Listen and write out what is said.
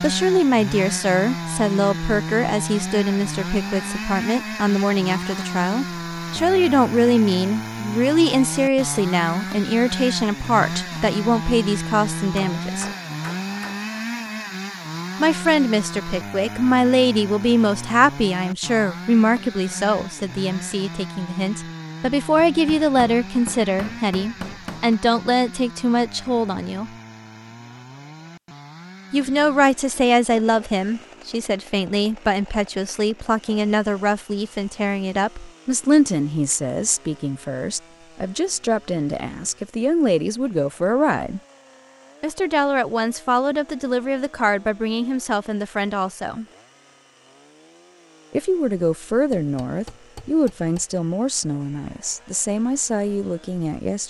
"But surely, my dear sir," said Lil Perker as he stood in Mr. Pickwick's apartment on the morning after the trial, "surely you don't really mean, really and seriously now, and irritation apart, that you won't pay these costs and damages?" "My friend Mr. Pickwick, my lady will be most happy, I am sure, remarkably so," said the MC, taking the hint. "But before I give you the letter, consider, Hetty, and don't let it take too much hold on you." "You've no right to say as I love him," she said faintly, but impetuously, plucking another rough leaf and tearing it up. "Miss Linton," he says, speaking first, "I've just dropped in to ask if the young ladies would go for a ride." Mr. Dowler at once followed up the delivery of the card by bringing himself and the friend also. "If you were to go further north, you would find still more snow and ice, the same I saw you looking at yesterday.